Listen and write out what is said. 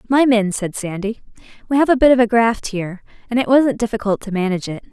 "My men," said Sandy. "We have a bit of a graft here, and it wasn't difficult to manage it.